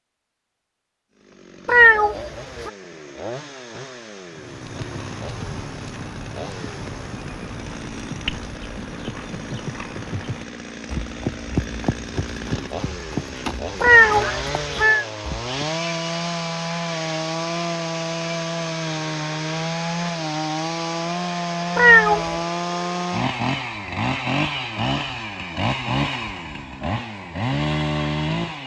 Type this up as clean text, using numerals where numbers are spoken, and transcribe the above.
(no speech)